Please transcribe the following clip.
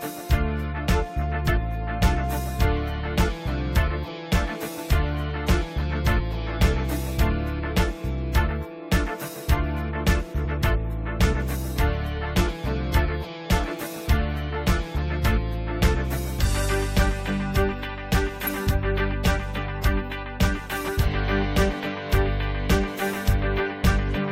(no speech)